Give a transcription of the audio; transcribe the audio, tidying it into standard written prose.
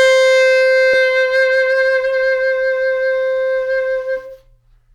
(no speech)